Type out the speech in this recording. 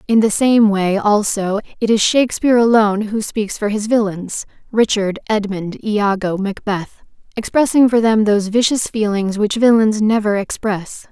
In the same way, also, it is Shakespeare alone who speaks for his villains, Richard, Edmund, Iago, Macbeth, expressing for them those vicious feelings which villains never express.